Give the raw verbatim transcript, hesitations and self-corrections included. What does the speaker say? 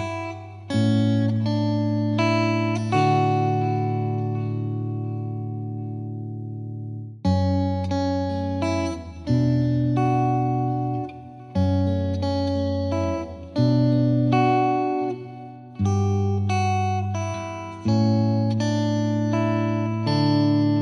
(no speech)